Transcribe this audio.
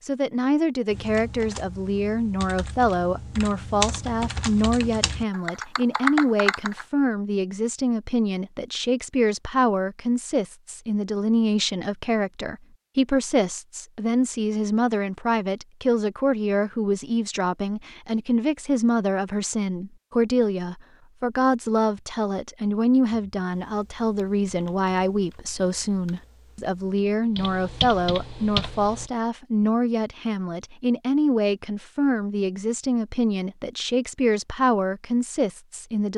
so that neither do the characters of Lear, nor Othello, nor Falstaff, nor yet Hamlet in any way confirm the existing opinion that Shakespeare's power consists in the delineation of character. He persists, then sees his mother in private, kills a courtier who was eavesdropping, and convicts his mother of her sin. Cordelia, for God's love tell it, and when you have done, I'll tell the reason why I weep so soon. Of Lear, nor Othello, nor Falstaff, nor yet Hamlet in any way confirm the existing opinion that Shakespeare's power consists in the